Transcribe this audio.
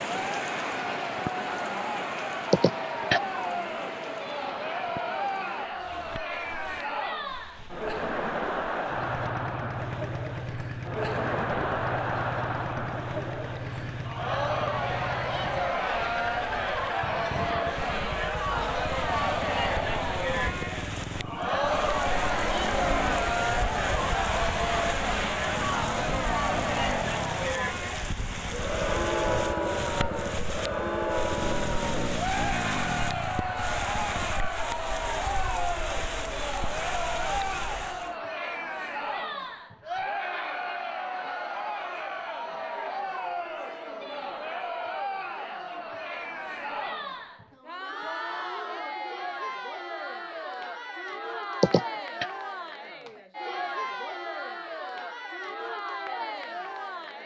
(no speech)